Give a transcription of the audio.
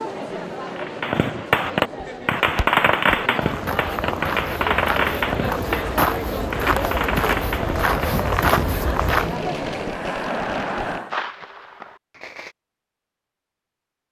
(no speech)